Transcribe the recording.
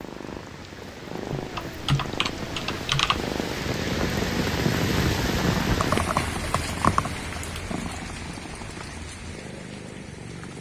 (no speech)